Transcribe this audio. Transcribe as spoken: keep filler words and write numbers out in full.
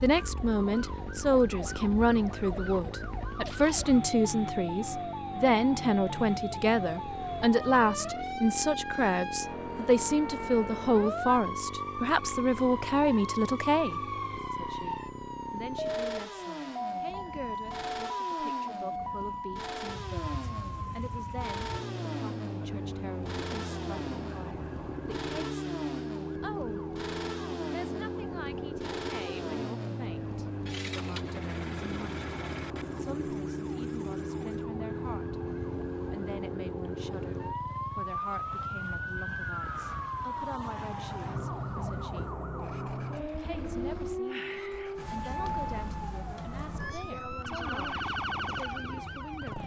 The next moment, soldiers came running through the wood, at first in twos and threes, then ten or twenty together, and at last in such crowds that they seemed to fill the whole forest. "Perhaps the river will carry me to little Kay," said she, and then she drew Nestle. Kay and Gerda lifted the picture book full of beasts and of birds, and it was then, the clock in the church tower really striking five, that Kay said, "Oh, there's nothing like eating hay when you're faint," she remarked to them as he munched away. Some persons even got a splinter in their heart, and then it made one shudder, for their heart became like a lump of ice. "I'll put on my red shoes," said she, "for Kay has never seen them, and then I'll go down to the river and ask there, if they were used for window